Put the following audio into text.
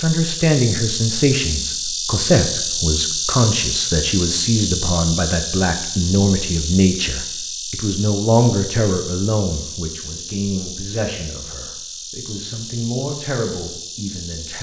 Understanding her sensations, Cosette was conscious that she was seized upon by that black enormity of nature. It was no longer terror alone which was gaining possession of her. It was something more terrible even than terror.